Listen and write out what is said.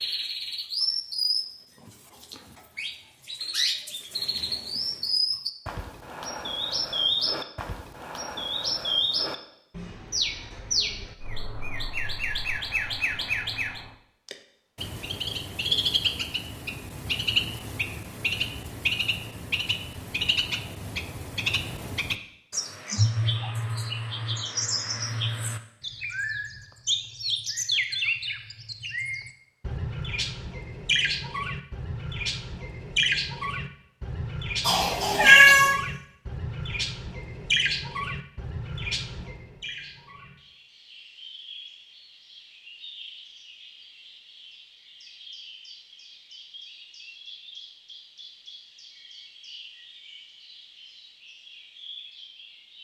(no speech)